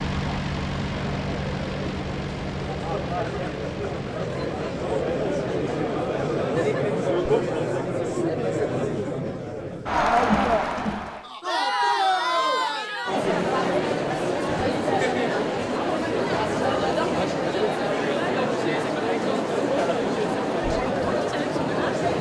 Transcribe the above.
(no speech)